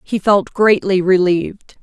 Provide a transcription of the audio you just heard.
He felt greatly relieved.